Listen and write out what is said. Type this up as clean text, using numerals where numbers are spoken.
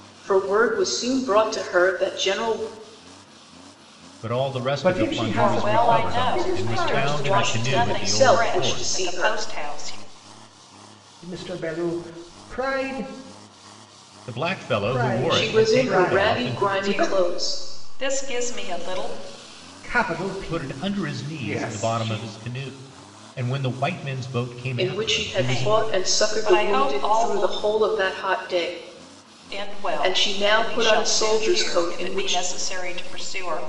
For word was soon brought to her that General... But all the rest of the plunder was recovered, and was found in a canoe at the old fort. Mr. Bellew cried. The black fellow who wore it. She was in her ratty, grimy clothes. This gives me a little... Capital P. Put it under his knees at the bottom of his canoe. And when the white men's boat came in which he had fought and succored the wounded through the whole of that hot day. And she now put on a soldier's coat in which necessary to pursue her.